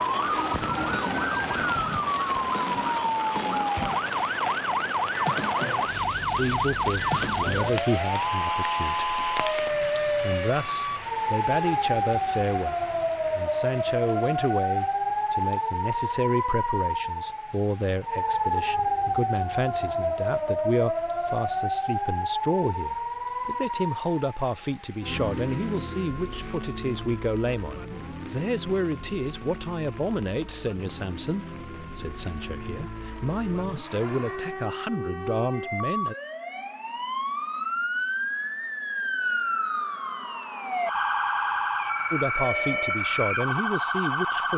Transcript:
Evil forces wherever he had an opportunity. And thus they bade each other farewell, and Sancho went away to make the necessary preparations for their expedition. The good man fancies, no doubt, that we are fast asleep in the straw here, but let him hold up our feet to be shod, and he will see which foot it is we go lame on. There's where it is what I abominate, Señor Samson, said Sancho here. My master will attack 100 armed men at... Hold up our feet to be shod, and he will see which foot